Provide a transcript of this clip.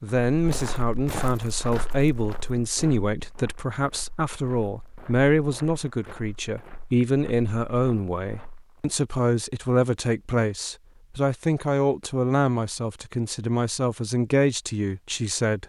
Then Mrs. Houghton found herself able to insinuate that perhaps, after all, Mary was not a good creature, even in her own way. "I don't suppose it will ever take place, but I think I ought to allow myself to consider myself as engaged to you," she said.